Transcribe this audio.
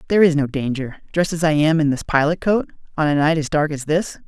There is no danger. Dressed as I am in this pilot coat, on a night as dark as this,